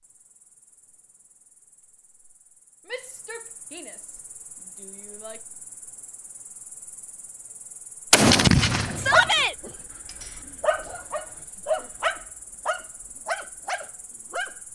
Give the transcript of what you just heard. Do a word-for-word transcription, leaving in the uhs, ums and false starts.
Mister Penis, do you like... Stop it!